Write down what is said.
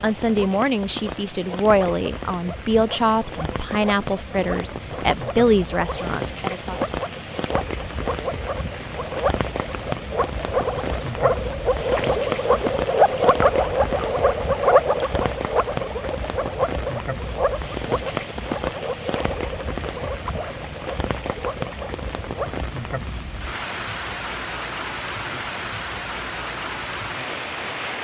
On Sunday morning, she feasted royally on veal chops and pineapple fritters at Billy's restaurant.